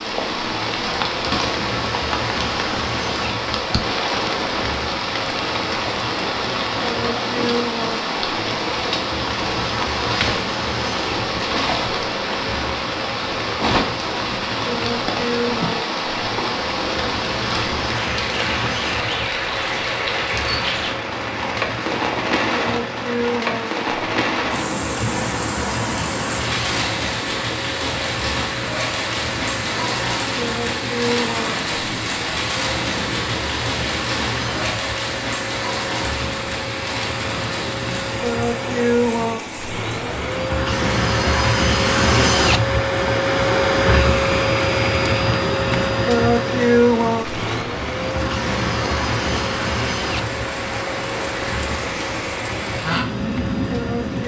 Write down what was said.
(no speech)